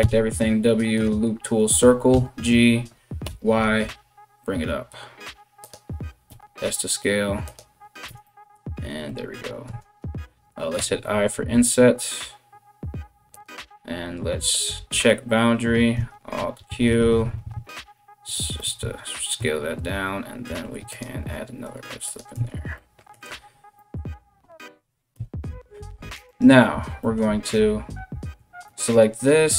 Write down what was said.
select everything, W, loop tool, circle, G, Y, bring it up. S to scale, and there we go. Let's hit I for inset, and let's check boundary, Alt Q, just to scale that down, and then we can add another edge slip in there. Now we're going to select this.